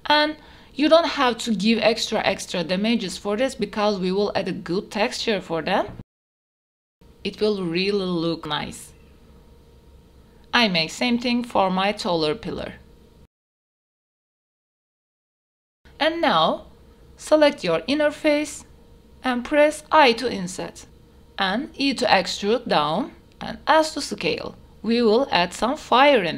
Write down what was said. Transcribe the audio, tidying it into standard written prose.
And you don't have to give extra damages for this, because we will add a good texture for them. It will really look nice. I make same thing for my taller pillar. And now select your inner face and press I to inset and E to extrude down and S to scale. We will add some fire in it.